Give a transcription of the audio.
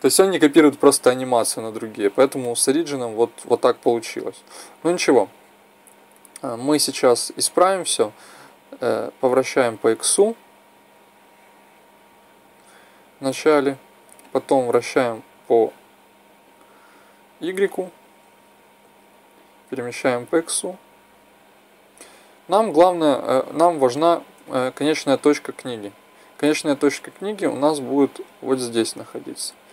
То есть он не копирует просто анимацию на другие. Поэтому с Origin вот так получилось. Ну ничего. Мы сейчас исправим все. Повращаем по X вначале. Потом вращаем по Y. Перемещаем по X. Нам важна конечная точка книги. Конечная точка книги у нас будет вот здесь находиться.